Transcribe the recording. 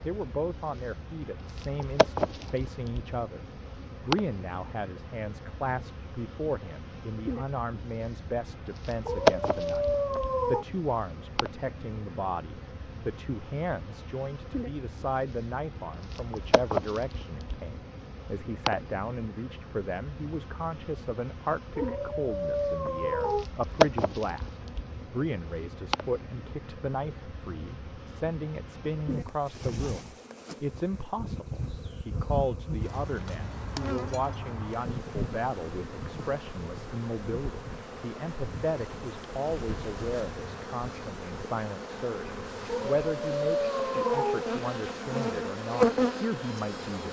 They were both on their feet at the same instant, facing each other. Brian now had his hands clasped before him in the unarmed man's best defense against the knife. The two arms protecting the body. The two hands joined to beat aside the knife arm from whichever direction it came. As he sat down and reached for them, he was conscious of an arctic coldness in the air, a frigid blast. Brian raised his foot and kicked the knife free, sending it spinning across the room. "It's impossible," he called to the other men, who were watching the unequal battle with expressionless immobility. The empathetic is always aware of this constant and silent surge, whether he makes the effort to understand it or not. Here he might be